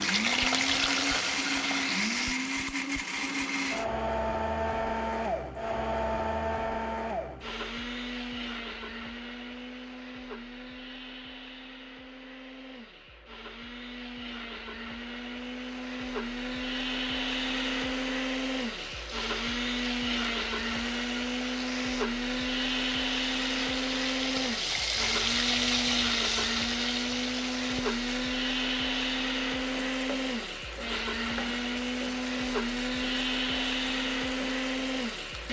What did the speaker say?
(no speech)